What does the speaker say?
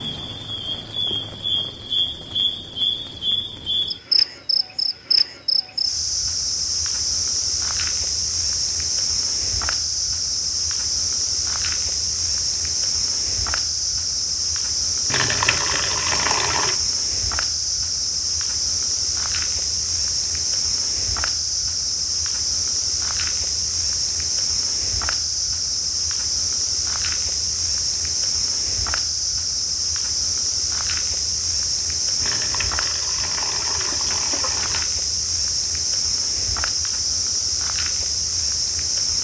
(no speech)